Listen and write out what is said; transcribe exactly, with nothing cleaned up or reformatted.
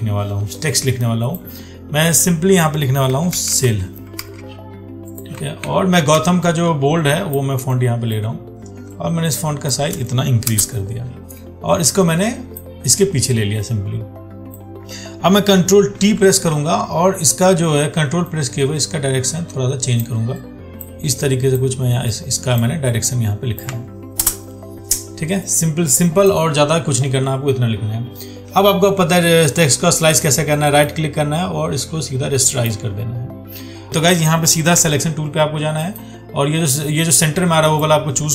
लिखने वाला हूँ, टेक्स्ट लिखने वाला हूँ। मैं सिंपली यहाँ पे लिखने वाला हूँ सेल, ठीक है। और मैं गौतम का जो बोल्ड है वो मैं फ़ॉन्ट यहाँ पे ले रहा हूँ और मैंने इस फ़ॉन्ट का साइज इतना इंक्रीज कर दिया और इसको मैंने इसके पीछे ले लिया सिंपली। अब मैं कंट्रोल टी प्रेस करूँगा और इसका जो है कंट्रोल प्रेस किए हुए इसका डायरेक्शन थोड़ा सा चेंज करूँगा। इस तरीके से कुछ मैं यहाँ इस, इसका मैंने डायरेक्शन यहाँ पे लिखा है, ठीक है। सिंपल सिंपल और ज़्यादा कुछ नहीं करना, आपको इतना लिखना है। अब आपको पता है टेक्स्ट का स्लाइस कैसे करना है, राइट क्लिक करना है और इसको सीधा रेस्टराइज कर देना है। तो गाइज यहाँ पे सीधा सिलेक्शन टूल पे आपको जाना है और ये जो ये जो सेंटर में आ रहा है वो वाला आपको चूज